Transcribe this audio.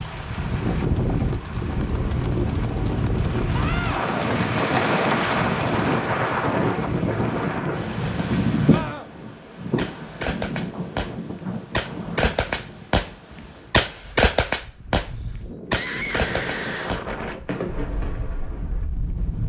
(no speech)